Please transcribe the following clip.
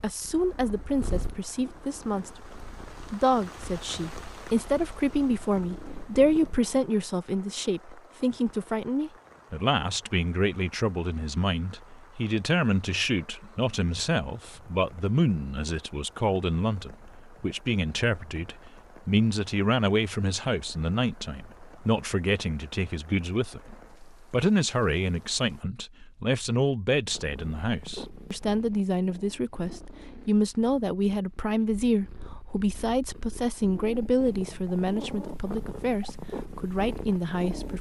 As soon as the princess perceived this monster, "Dog," said she, "instead of creeping before me, dare you present yourself in this shape, thinking to frighten me?" At last, being greatly troubled in his mind, he determined to shoot, not himself, but the moon, as it was called in London, which being interpreted, means that he ran away from his house in the night time, not forgetting to take his goods with him. But in his hurry and excitement, left an old bedstead in the house. To understand the design of this request, you must know that we had a prime vizier, who besides possessing great abilities for the management of public affairs, could write in the highest perfection.